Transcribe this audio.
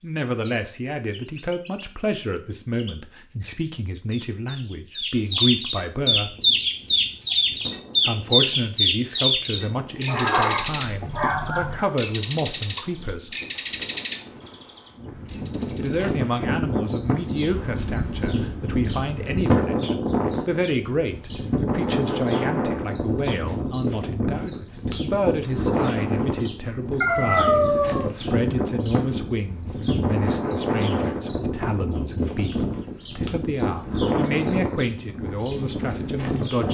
Nevertheless, he added that he felt much pleasure at this moment in speaking his native language, being Greek by birth. Unfortunately, these sculptures are much injured by time and are covered with moss and creepers. It is only among animals of mediocre stature that we find any religion. The very great, the creatures gigantic like the whale, are not endowed with it. The bird at his side emitted terrible cries, it spread its enormous wings, and menaced the strangers with talons and beak. 'Tis of the hour. He made me acquainted with all the stratagems and dodges